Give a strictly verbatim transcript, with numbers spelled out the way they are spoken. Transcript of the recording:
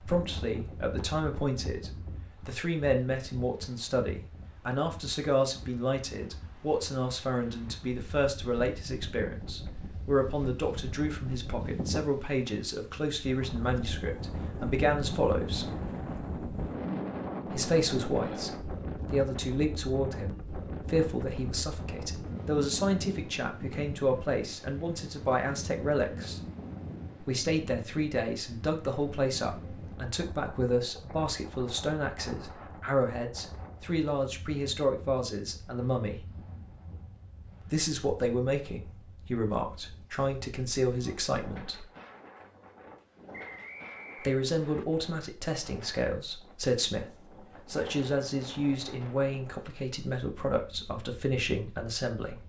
Promptly at the time appointed, the three men met in Watson's study, and after cigars had been lighted, Watson asked Farrington to be the first to relate his experience, whereupon the doctor drew from his pocket several pages of closely written manuscript and began as follows. His face was white. The other two leaped toward him, fearful that he was suffocating. There was a scientific chap who came to our place and wanted to buy Aztec relics. We stayed there three days and dug the whole place up, and took back with us a basket full of stone axes, arrowheads, three large prehistoric vases, and the mummy. This is what they were making, he remarked, trying to conceal his excitement. They resembled automatic testing scales, said Smith, such as is used in weighing complicated metal products after finishing and assembling.